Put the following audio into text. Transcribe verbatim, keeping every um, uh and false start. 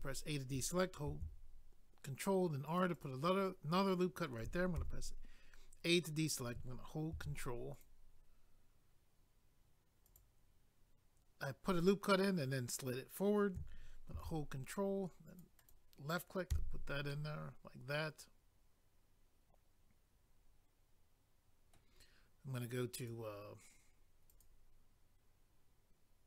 press A to deselect, hold Control and R to put another another loop cut right there. I'm going to press A to deselect. I'm going to hold Control. I put a loop cut in and then slid it forward. I'm going to hold Control, then left click to put that in there like that. I'm going to go to uh,